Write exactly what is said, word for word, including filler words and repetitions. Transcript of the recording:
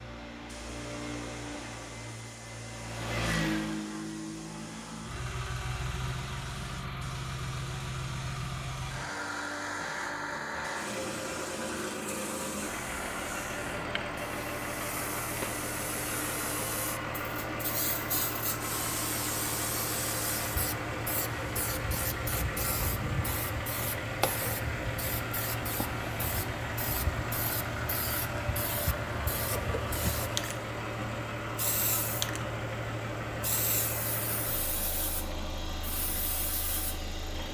(no speech)